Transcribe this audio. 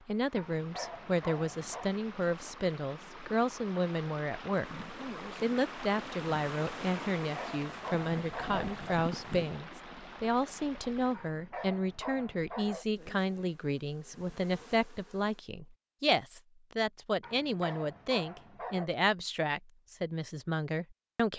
In other rooms, where there was a stunning whir of spindles, girls and women were at work. They looked after Lyra and her nephew from under cotton frowsed bangs. They all seemed to know her, and returned her easy, kindly greetings with an effect of liking. "Yes, that's what any one would think, in the abstract," said Mrs. Munger.